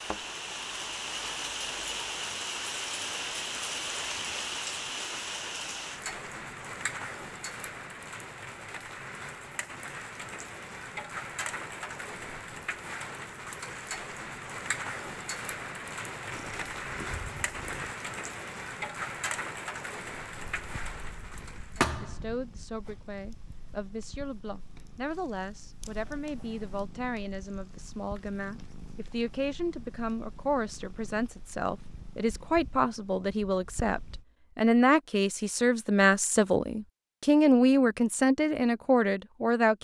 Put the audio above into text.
Bestowed the sobriquet of Monsieur Leblanc. Nevertheless, whatever may be the Voltairianism of the small gamin, if the occasion to become a chorister presents itself, it is quite possible that he will accept, and in that case he serves the mass civilly. King and we were consented and accorded, or thou